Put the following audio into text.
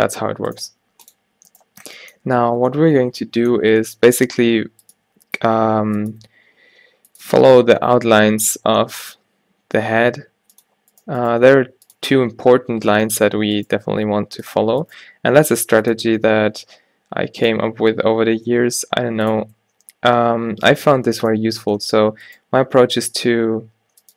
That's how it works. Now what we're going to do is basically follow the outlines of the head. There are two important lines that we definitely want to follow, and that's a strategy that I came up with over the years. I don't know, I found this very useful. So my approach is to